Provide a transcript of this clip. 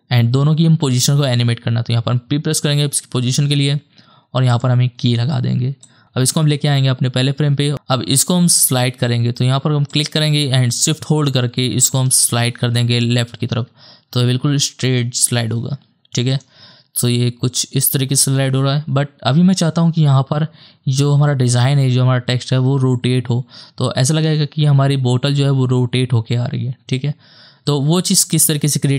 And दोनों की हम पोजीशन को एनिमेट करना, तो यहाँ पर हम P प्रेस करेंगे इसकी पोजीशन के लिए और यहाँ पर हम एक की लगा देंगे। अब इसको हम लेके आएंगे अपने पहले फ्रेम पे। अब इसको हम स्लाइड करेंगे, तो यहाँ पर हम क्लिक करेंगे एंड शिफ्ट होल्ड करके इसको हम स्लाइड कर देंगे लेफ्ट की तरफ, तो बिल्कुल स्ट्रेट स्लाइड होगा। ठीक है, तो ये कुछ इस तरीके से स्लाइड हो रहा है। बट अभी मैं चाहता हूँ कि यहाँ पर जो हमारा डिज़ाइन है, जो हमारा टेक्स्ट है वो रोटेट हो, तो ऐसा लगेगा कि हमारी बोतल जो है वो रोटेट होके आ रही है। ठीक है, तो वो चीज़ किस तरीके से क्रिएट